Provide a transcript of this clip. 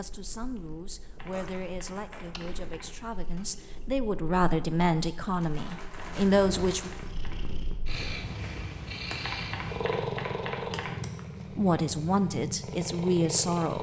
As to some rules, where there is likelihood of extravagance, they would rather demand economy. In those which... What is wanted is real sorrow.